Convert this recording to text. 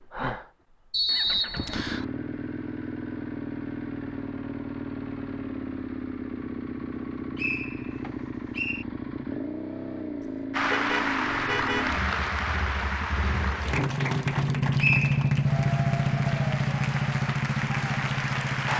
(no speech)